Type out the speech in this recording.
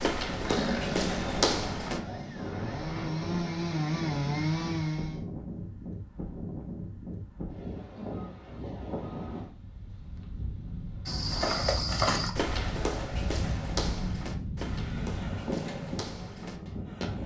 (no speech)